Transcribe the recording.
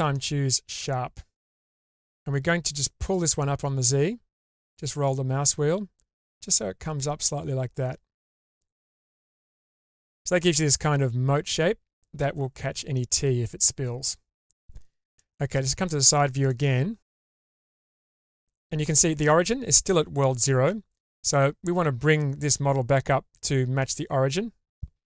time choose sharp. And we're going to just pull this one up on the Z. Just roll the mouse wheel, just so it comes up slightly like that. So that gives you this kind of moat shape that will catch any tea if it spills. Okay, just come to the side view again. And you can see the origin is still at world 0. So we want to bring this model back up to match the origin.